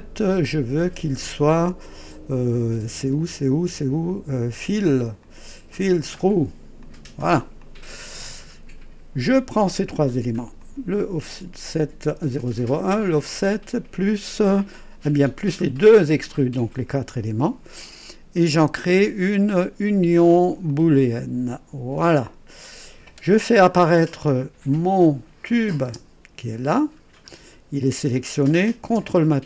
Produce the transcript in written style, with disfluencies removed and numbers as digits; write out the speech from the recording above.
Je veux qu'il soit... c'est où fill through. Voilà. Je prends ces trois éléments. Le offset 001, l'offset plus, plus les deux extrudes, donc les 4 éléments. Et j'en crée une union booléenne. Voilà. Je fais apparaître mon tube qui est là. Il est sélectionné. CTRL